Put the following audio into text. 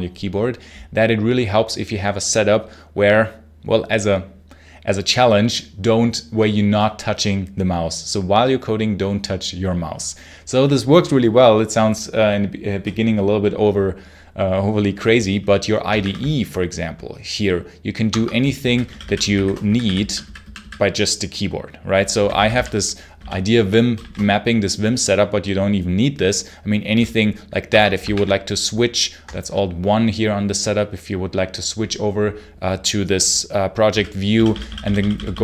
your keyboard, that it really helps if you have a setup where, well, as a challenge, where you're not touching the mouse. So while you're coding, don't touch your mouse. So this works really well. It sounds in the beginning a little bit overly crazy, but your IDE, for example, here, you can do anything that you need by just the keyboard, right? So I have this idea Vim mapping, this Vim setup, but you don't even need this. I mean, anything like that, if you would like to switch, that's Alt-1 here on the setup, if you would like to switch over to this project view and then go